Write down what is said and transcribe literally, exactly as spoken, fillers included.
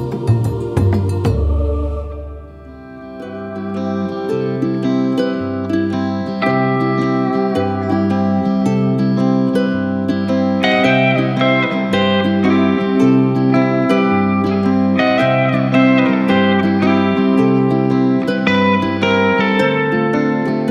(no speech)